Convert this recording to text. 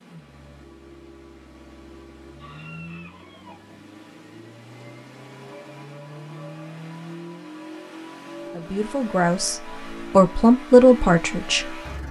A beautiful grouse or plump little partridge.